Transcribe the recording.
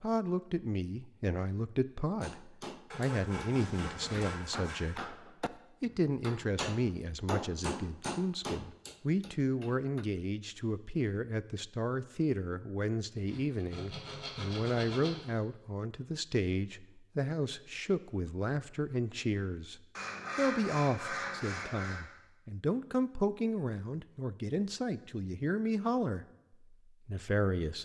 Pod looked at me, and I looked at Pod. I hadn't anything to say on the subject. It didn't interest me as much as it did Coonskin. We two were engaged to appear at the Star Theater Wednesday evening, and when I rode out onto the stage, the house shook with laughter and cheers. "They'll be off," said Tom, "and don't come poking around nor get in sight till you hear me holler." Nefarious,